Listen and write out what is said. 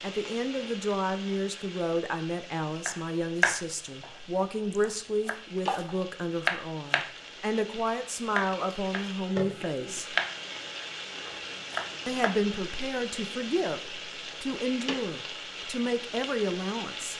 At the end of the drive nearest the road, I met Alice, my youngest sister, walking briskly with a book under her arm, and a quiet smile upon her homely face. They had been prepared to forgive, to endure, to make every allowance.